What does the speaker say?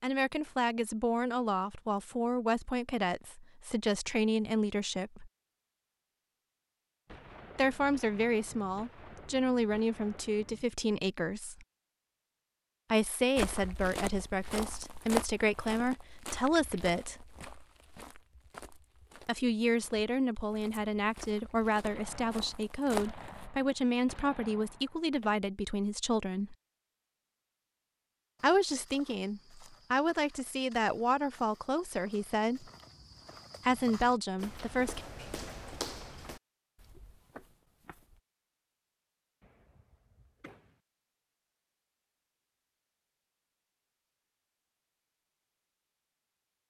An American flag is borne aloft while 4 West Point cadets suggest training and leadership. Their farms are very small, generally running from 2 to 15 acres. "I say," said Bert at his breakfast, amidst a great clamor, "tell us a bit." A few years later, Napoleon had enacted, or rather established, a code by which a man's property was equally divided between his children. "I was just thinking, I would like to see that waterfall closer," he said. As in Belgium, the first